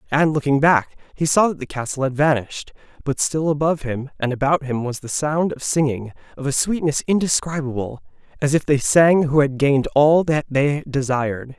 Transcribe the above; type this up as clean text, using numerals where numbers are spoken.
and looking back, he saw that the castle had vanished, but still above him and about him was the sound of singing, of a sweetness indescribable, as if they sang who had gained all that they desired.